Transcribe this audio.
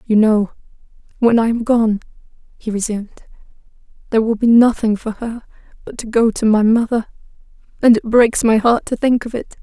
"You know, when I am gone," he resumed, "there will be nothing for her but to go to my mother, and it breaks my heart to think of it.